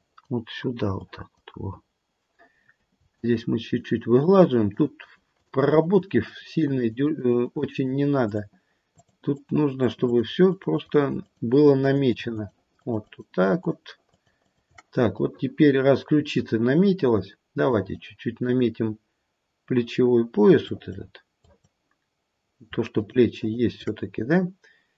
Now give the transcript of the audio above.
вот сюда вот так вот. Здесь мы чуть-чуть выглаживаем. Тут проработки сильной очень не надо. Тут нужно, чтобы все просто было намечено. Вот так вот. Так, вот теперь раз ключица наметилась, давайте чуть-чуть наметим плечевой пояс вот этот. То, что плечи есть все-таки, да?